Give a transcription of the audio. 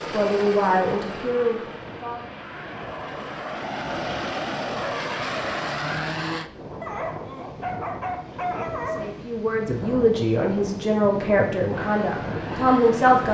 for a little while. It's true. Say a few words of eulogy on his general character and conduct. Tom himself got